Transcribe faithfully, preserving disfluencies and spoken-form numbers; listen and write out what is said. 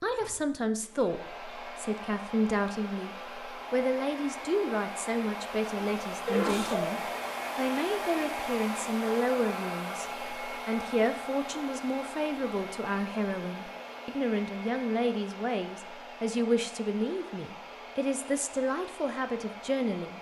"I have sometimes thought," said Catherine doubtingly, "whether ladies do write so much better letters than gentlemen. They made their appearance in the lower rooms, and here fortune was more favourable to our heroine. Ignorant of young ladies' ways, as you wish to believe me, it is this delightful habit of journaling